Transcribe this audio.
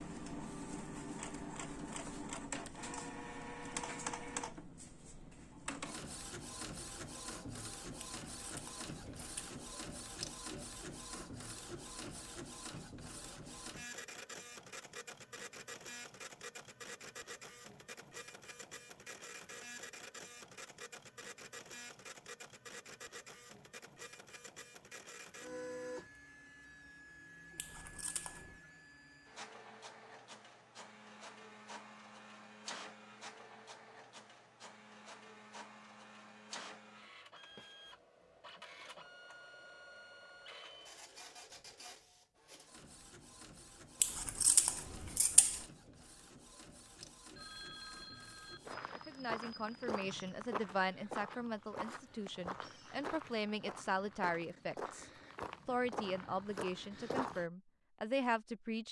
Recognizing confirmation as a divine and sacramental institution and proclaiming its salutary effects, authority and obligation to confirm, as they have to preach,